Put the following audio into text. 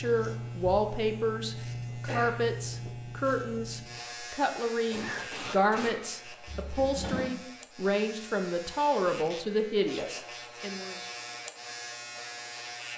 wallpapers, carpets, curtains, cutlery, garments, upholstery ranged from the tolerable to the hideous, and were